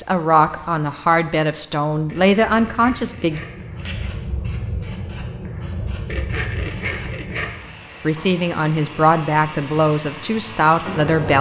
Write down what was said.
a rock on a hard bed of stone lay the unconscious figure, receiving on his broad back the blows of two stout leather belts.